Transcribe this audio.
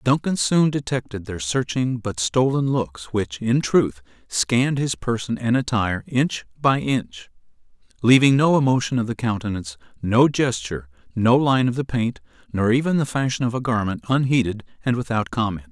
Duncan soon detected their searching but stolen looks, which, in truth, scanned his person and attire inch by inch. Leaving no emotion of the countenance, no gesture, no line of the paint, nor even the fashion of a garment unheeded and without comment.